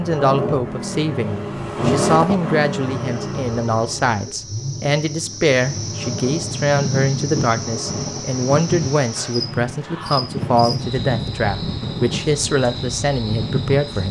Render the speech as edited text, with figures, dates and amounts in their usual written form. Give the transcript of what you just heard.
and all hope of saving. She saw him gradually hemmed in on all sides, and in despair she gazed round her into the darkness and wondered whence he would presently come to fall into the death trap which his relentless enemy had prepared for him.